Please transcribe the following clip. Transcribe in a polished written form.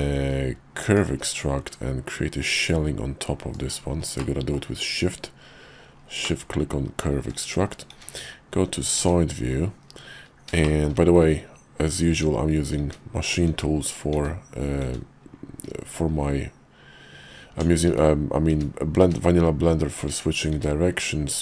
a curve extract and create a shelling on top of this one. So you're gonna do it with shift click on curve extract, go to side view, and by the way, as usual, I'm using machine tools for my I'm using vanilla blender for switching directions,